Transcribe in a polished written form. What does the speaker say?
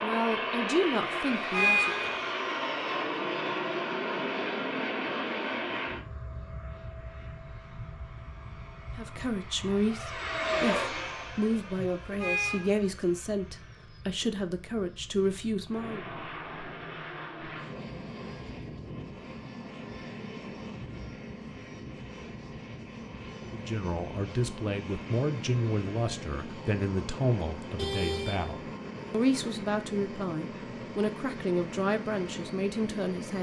Well, I do not think we answered that. Have courage, Maurice. If, moved by your prayers, he gave his consent, I should have the courage to refuse mine. In general, are displayed with more genuine luster than in the tumult of a day's battle. Maurice was about to reply, when a crackling of dry branches made him turn his head.